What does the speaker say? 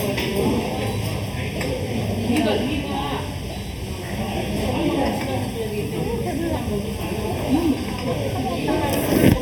(no speech)